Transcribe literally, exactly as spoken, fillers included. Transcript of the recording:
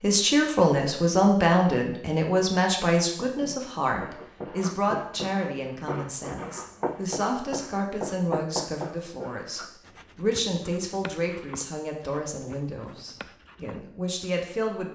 His cheerfulness was unbounded, and it was matched by his goodness of heart, his broad charity and common sense. The softest carpets and rugs covered the floors. Rich and tasteful draperies hung at doors and windows, which he had filled with